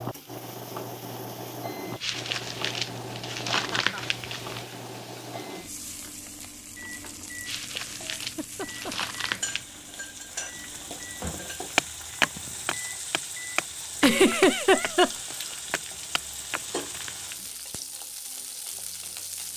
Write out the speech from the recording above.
(no speech)